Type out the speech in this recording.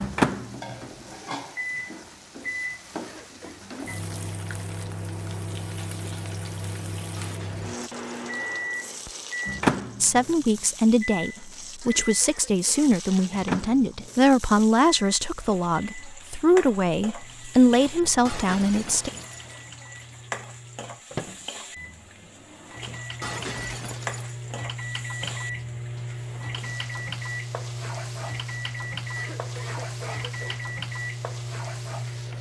"7 weeks and a day, which was 6 days sooner than we had intended. Thereupon Lazarus took the log, threw it away, and laid himself down in its stead.